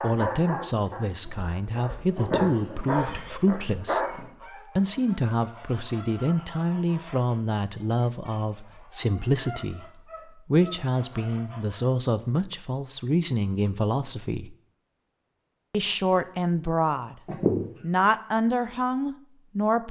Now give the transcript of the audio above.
All attempts of this kind have hitherto proved fruitless, and seem to have proceeded entirely from that love of simplicity, which has been the source of much false reasoning in philosophy. Short and broad, not underhung nor